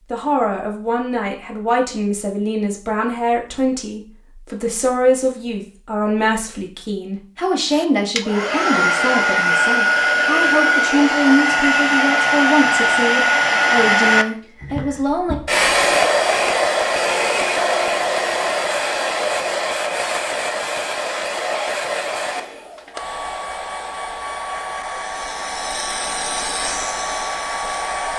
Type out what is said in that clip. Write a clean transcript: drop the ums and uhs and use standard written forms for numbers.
The horror of one night had whitened Miss Evelina's brown hair at 20, but the sorrows of youth are unmercifully keen. How ashamed I should be of anybody sad but myself. I hope the twinkling newspaper he works for won't succeed. Oh dear, it was lonely.